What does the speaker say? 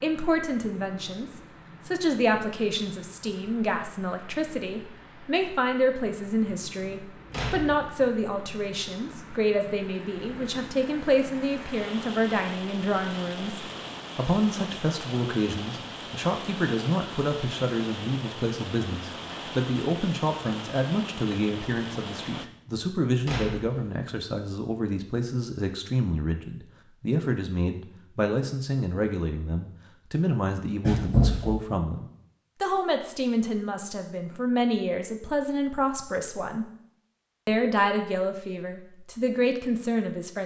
Important inventions, such as the applications of steam, gas, and electricity, may find their places in history, but not so the alterations, great as they may be, which have taken place in the appearance of our dining and drawing rooms. Upon such festival occasions, the shopkeeper does not put up his shutters and leave his place of business, but the open shop fronts add much to the gay appearance of the street. The supervision that the government exercises over these places is extremely rigid. The effort is made, by licensing and regulating them, to minimize the evils that must flow from them. The home at Steventon must have been for many years a pleasant and prosperous one. There died of yellow fever, to the great concern of his friends.